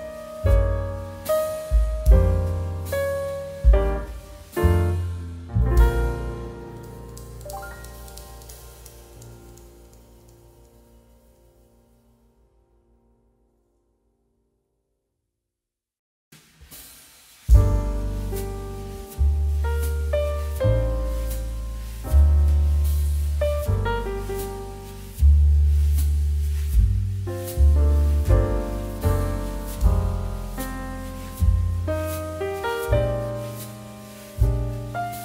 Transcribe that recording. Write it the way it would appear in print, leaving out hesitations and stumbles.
(no speech)